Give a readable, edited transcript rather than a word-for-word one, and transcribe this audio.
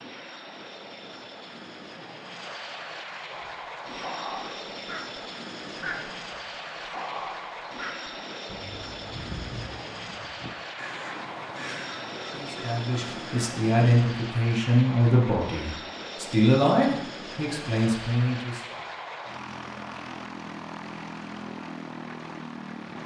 Is the identification of the body. Still alive? He explains plainly to his